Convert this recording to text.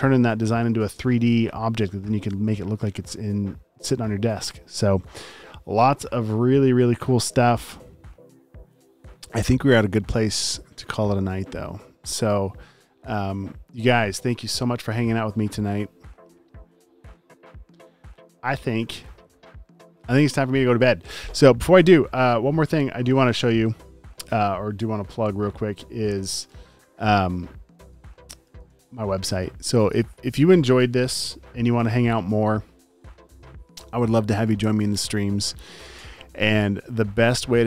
turning that design into a 3D object that then you can make it look like it's sitting on your desk. So lots of really, really cool stuff. I think we're at a good place to call it a night though. So you guys, thank you so much for hanging out with me tonight. I think it's time for me to go to bed. So before I do, one more thing I do want to show you, or do want to plug real quick, is my website. So if you enjoyed this and you want to hang out more, I would love to have you join me in the streams. And the best way